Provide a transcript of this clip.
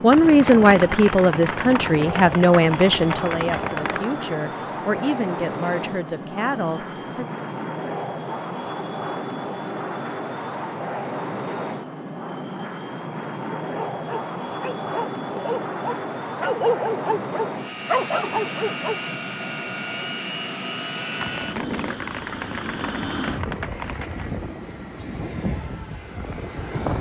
One reason why the people of this country have no ambition to lay up for the future or even get large herds of cattle